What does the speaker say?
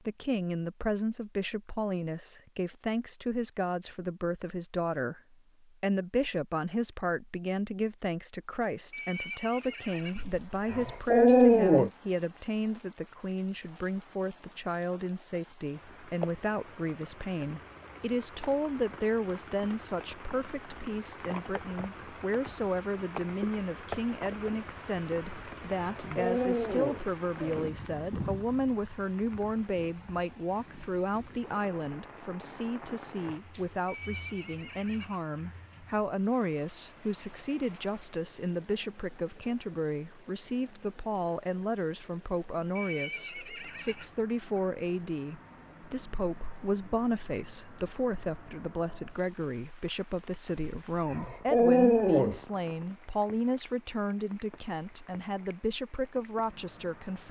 The king, in the presence of Bishop Paulinus, gave thanks to his gods for the birth of his daughter, and the bishop on his part began to give thanks to Christ, and to tell the king that by his prayers to him he had obtained that the queen should bring forth the child in safety, and without grievous pain. It is told that there was then such perfect peace in Britain wheresoever the dominion of King Edwin extended, that, as is still proverbially said, a woman with her newborn babe might walk throughout the island from sea to sea without receiving any harm. How Honorius, who succeeded Justus in the bishopric of Canterbury, received the pall and letters from Pope Honorius, 634 A.D. This pope was Boniface, the fourth after the Blessed Gregory, bishop of the city of Rome. Edwin being slain, Paulinus returned into Kent and had the bishopric of Rochester conferred